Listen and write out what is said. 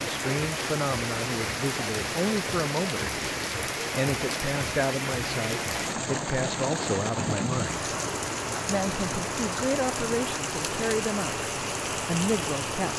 strange phenomenon was visible only for a moment, and if it passed out of my sight, it passed also out of my mind. Man can conceive great operations and carry them out. A Negro cat